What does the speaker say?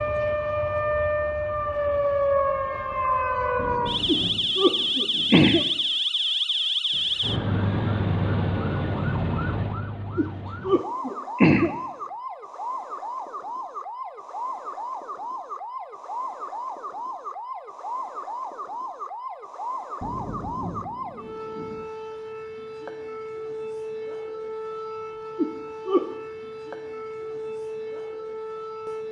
(no speech)